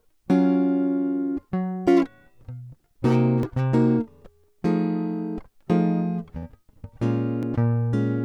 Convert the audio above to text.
(no speech)